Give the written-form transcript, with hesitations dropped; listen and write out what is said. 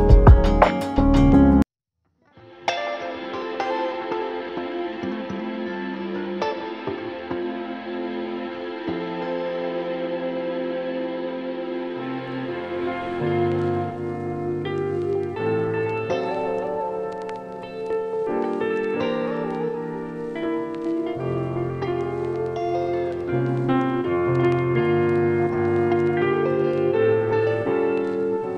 (no speech)